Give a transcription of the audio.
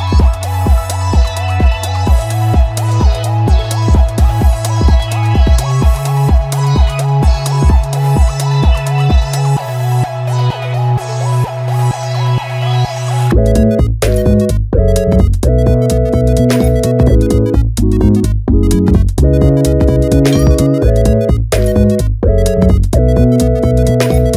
(no speech)